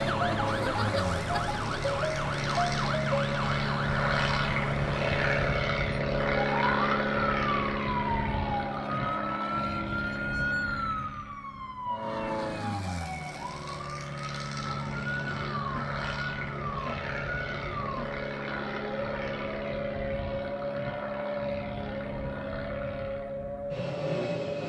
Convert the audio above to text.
(no speech)